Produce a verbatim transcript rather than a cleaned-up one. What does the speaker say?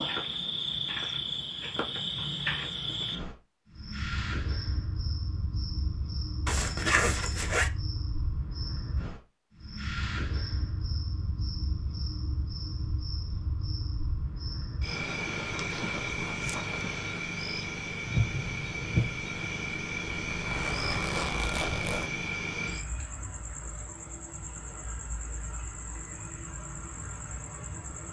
(no speech)